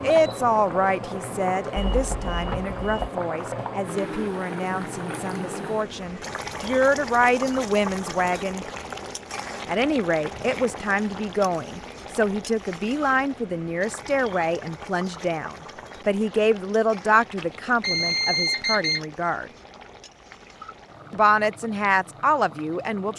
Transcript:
"It's all right," he said, and this time in a gruff voice, as if he were announcing some misfortune. "You're to ride in the women's wagon." At any rate, it was time to be going, so he took a beeline for the nearest stairway and plunged down. But he gave the little doctor the compliment of his parting regard. "Bonnets and hats, all of you, and we'll